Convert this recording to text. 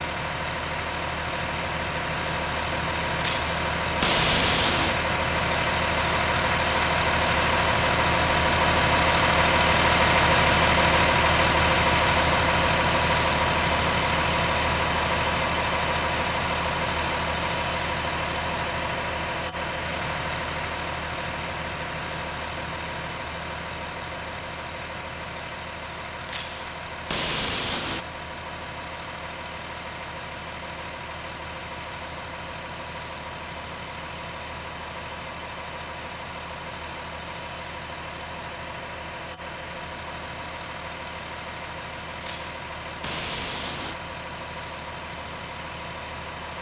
(no speech)